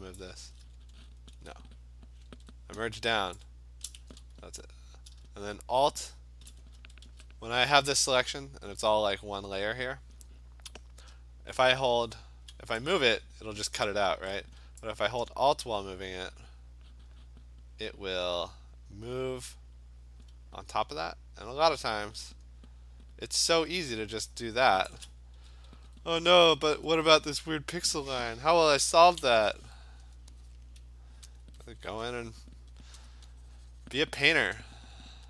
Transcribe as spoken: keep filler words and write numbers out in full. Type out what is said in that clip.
Move this. No. Emerge down. That's it. And then Alt. When I have this selection, and it's all like one layer here, if I hold, if I move it, it'll just cut it out, right? But if I hold Alt while moving it, it will move on top of that. And a lot of times, it's so easy to just do that. Oh no, but what about this weird pixel line? How will I solve that? Go in and be a painter.